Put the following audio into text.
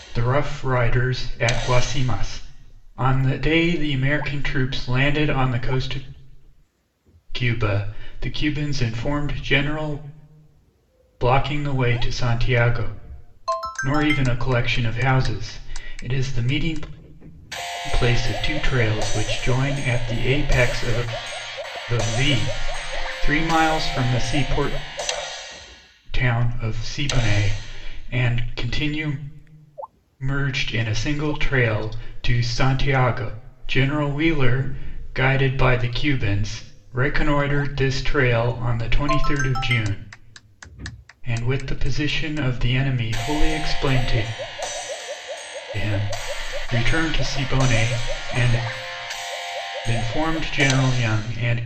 The Rough Riders at Guasimas. On the day the American troops landed on the coast of Cuba, the Cubans informed General blocking the way to Santiago, nor even a collection of houses. It is the meeting place of two trails which join at the apex of the V, 3 miles from the seaport town of Siboney, and continue merged in a single trail to Santiago. General Wheeler, guided by the Cubans, reconnoitered this trail on the 23rd of June, and with the position of the enemy fully explained to him, returned to Siboney and informed General Young and